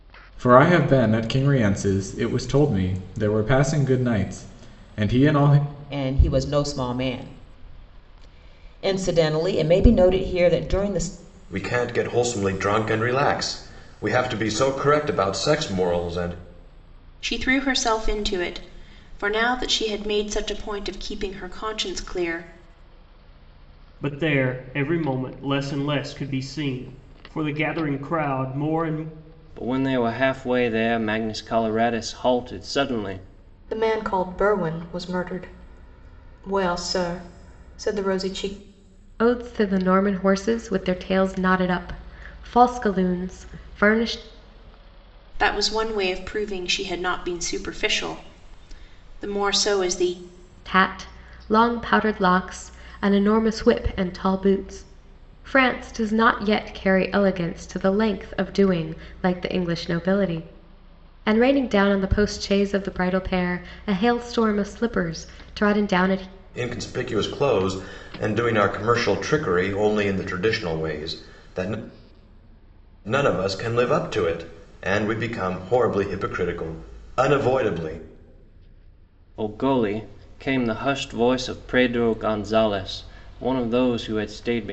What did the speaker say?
For I have been at King Rience's, it was told me, there were passing good knights, and he was no small man. Incidentally, it may be noted here that during this... We can't get wholesomely drunk and relax. We have to be so correct about sex morals and... She threw herself into it, for now that she had made such a point of keeping her conscience clear. But there, every moment, less and less could be seen, for the gathering crowd more and... But when they were halfway there, Magnus Coloradus halted suddenly. The man called Berwin was murdered. Well, sir, said the rosy-cheeked... Oaths to the Norman horses with their tails knotted up, false galloons, furnished... That was one way of proving she had not been superficial. The more so as the... hat, long powdered locks, an enormous whip and tall boots. France does not yet carry elegance to the length of doing like the English nobility. And raining down on the post-chaise of the bridal pair a hailstorm of slippers trodden down at... inconspicuous clothes, and doing our commercial trickery only in the traditional ways, that none of us can live up to it, and we become horribly hypocritical, unavoidably. Ogoli came the hushed voice of Pedro Gonzalez, one of those who had stayed